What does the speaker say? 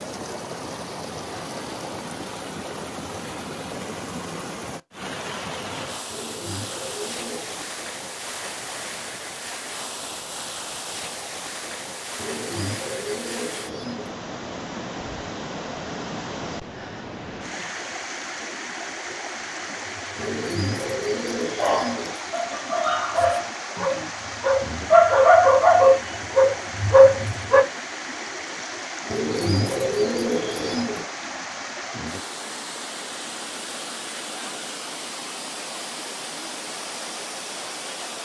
(no speech)